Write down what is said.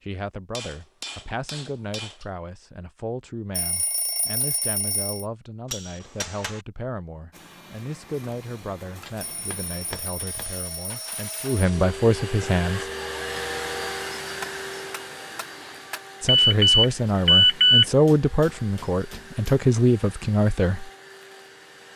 She hath a brother, a passing good knight of prowess, and a full true man. And this damosel loved another knight that held her to paramour. And this good knight her brother met with the knight that held her to paramour, and slew him by force of his hands. Sent for his horse and armour, and so would depart from the court, and took his leave of King Arthur.